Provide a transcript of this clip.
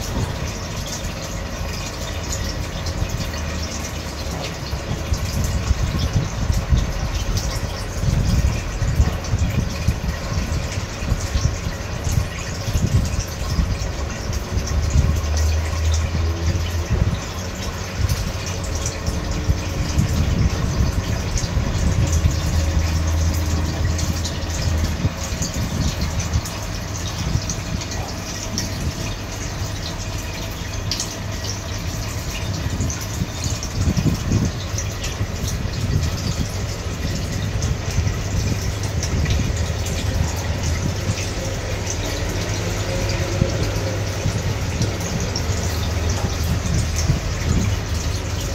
(no speech)